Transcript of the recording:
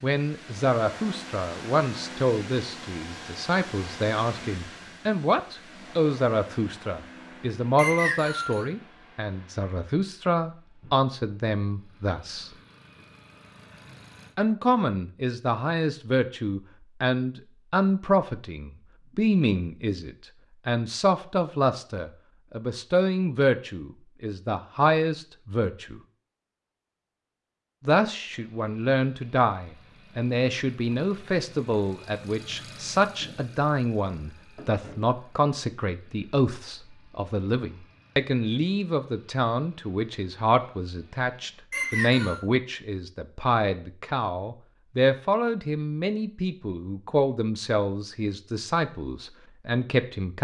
When Zarathustra once told this to his disciples, they asked him, "And what, O Zarathustra, is the moral of thy story?" And Zarathustra answered them thus: "Uncommon is the highest virtue, and unprofiting. Beaming is it, and soft of lustre. A bestowing virtue is the highest virtue." Thus should one learn to die, and there should be no festival at which such a dying one doth not consecrate the oaths of the living. Taken leave of the town to which his heart was attached, the name of which is the Pied Cow, there followed him many people who called themselves his disciples, and kept him